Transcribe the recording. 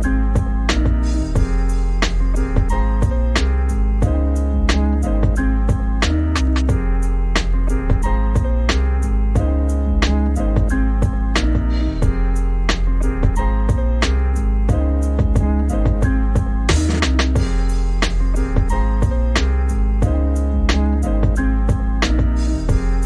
(no speech)